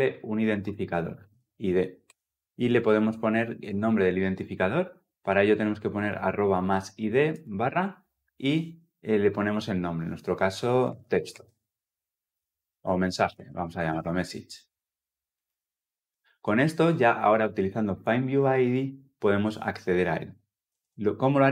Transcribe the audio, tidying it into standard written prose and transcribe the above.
un identificador, ID. Y le podemos poner el nombre del identificador. Para ello tenemos que poner @+id / y le ponemos el nombre, en nuestro caso texto o mensaje, vamos a llamarlo message. Con esto ya ahora utilizando FindViewID podemos acceder a él. ¿Cómo lo